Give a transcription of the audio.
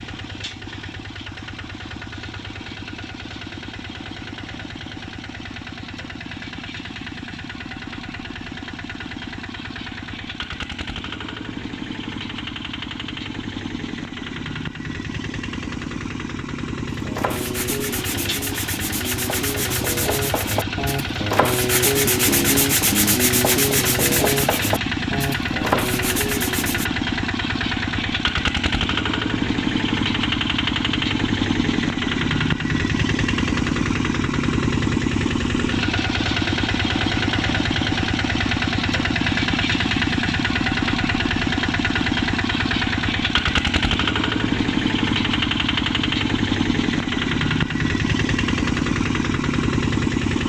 (no speech)